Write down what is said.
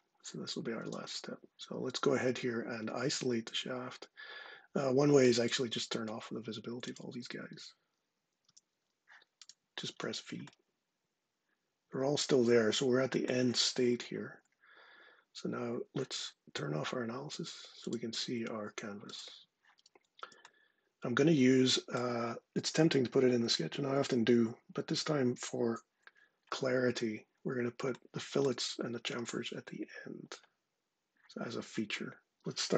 So this will be our last step. So let's go ahead here and isolate the shaft. One way is actually just turn off the visibility of all these guys. Just press V. They're all still there, so we're at the end state here. So now let's turn off our analysis so we can see our canvas. I'm going to use, it's tempting to put it in the sketch, and I often do, but this time for clarity, we're going to put the fillets and the chamfers at the end as a feature. Let's start.